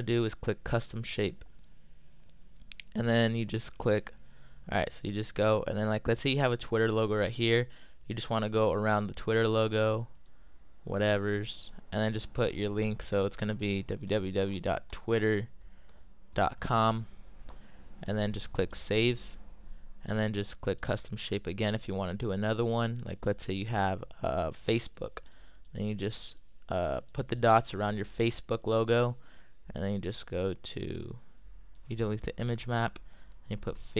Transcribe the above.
do is click custom shape, and then you just click. Alright, so you just go, and then like let's say you have a Twitter logo right here, you just want to go around the Twitter logo, whatevers, and then just put your link. So it's gonna be www.twitter.com, and then just click save, and then just click custom shape again if you want to do another one. Like let's say you have Facebook, then you just put the dots around your Facebook logo, and then you just go to, you delete the image map, and you put